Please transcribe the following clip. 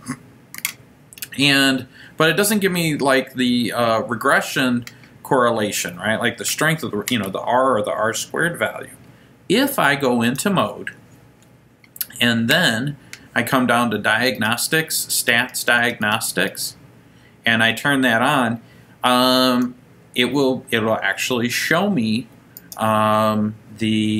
But it doesn't give me like the regression correlation, right? Like the strength of the, the R or the R squared value. If I go into mode and then I come down to diagnostics, stats diagnostics, and I turn that on, it'll actually show me the